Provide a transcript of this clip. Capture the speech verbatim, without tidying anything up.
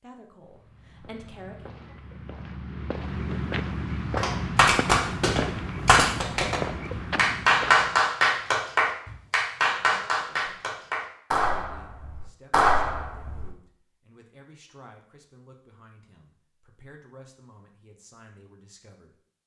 gather coal, and carrot. Step by step they moved, and with every stride Crispin looked behind him, prepared to rest the moment he had signed they were discovered.